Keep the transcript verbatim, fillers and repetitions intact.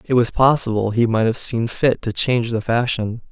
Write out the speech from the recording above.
it was possible he might have seen fit to change the fashion.